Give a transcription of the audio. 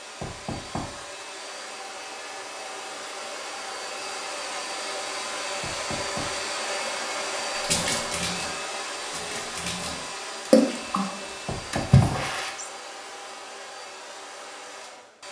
(no speech)